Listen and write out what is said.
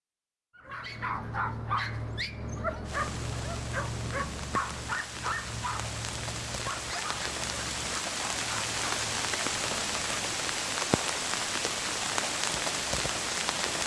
(no speech)